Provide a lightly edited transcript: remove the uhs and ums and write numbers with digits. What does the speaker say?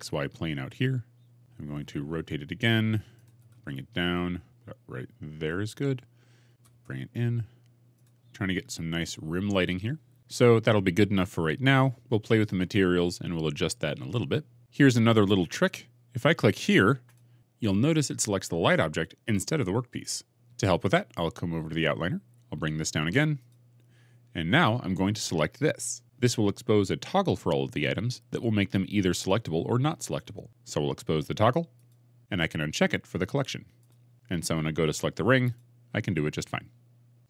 XY plane out here. I'm going to rotate it again, bring it down. Right there is good. Bring it in. Trying to get some nice rim lighting here. So that'll be good enough for right now. We'll play with the materials and we'll adjust that in a little bit. Here's another little trick. If I click here, you'll notice it selects the light object instead of the workpiece. To help with that, I'll come over to the outliner. I'll bring this down again. And now I'm going to select this. This will expose a toggle for all of the items that will make them either selectable or not selectable. So we'll expose the toggle, and I can uncheck it for the collection. And so when I go to select the ring, I can do it just fine.